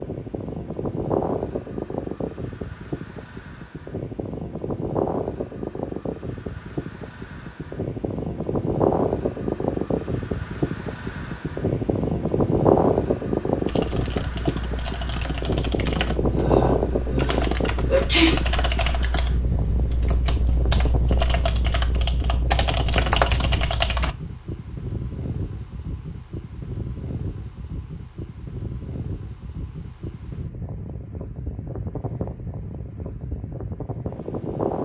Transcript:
(no speech)